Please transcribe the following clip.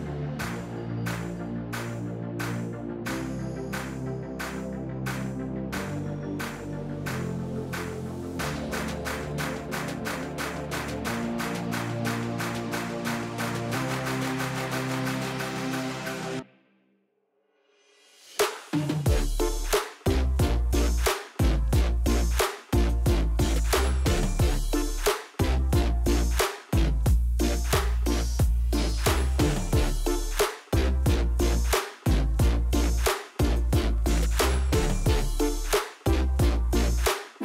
(no speech)